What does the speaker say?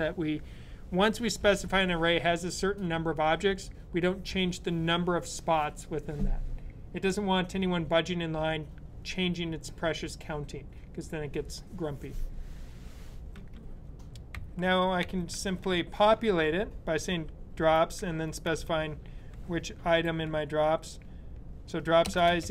that once we specify an array has a certain number of objects, we don't change the number of spots within that. It doesn't want anyone budging in line changing its precious counting, because then it gets grumpy. Now I can simply populate it by saying drops and then specifying which item in my drops. So drop size